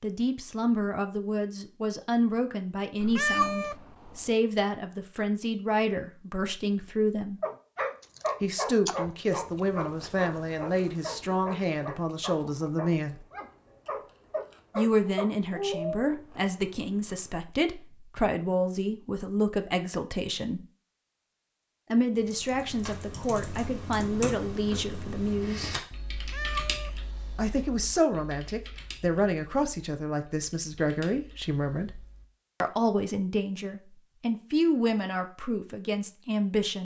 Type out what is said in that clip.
The deep slumber of the woods was unbroken by any sound, save that of the frenzied rider bursting through them. He stooped and kissed the women of his family and laid his strong hand upon the shoulders of the men. "You were then in her chamber, as the king suspected?" cried Wolsey, with a look of exultation. Amid the distractions of the court I could find little leisure for the muse. "I think it was so romantic, their running across each other like this, Mrs. Greggory," she murmured. "They are always in danger, and few women are proof against ambition.